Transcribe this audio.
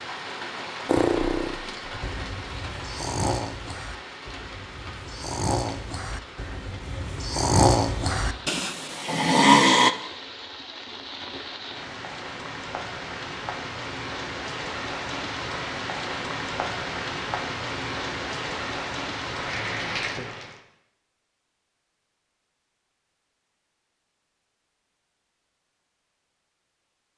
(no speech)